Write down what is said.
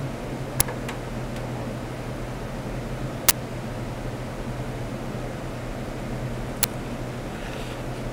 (no speech)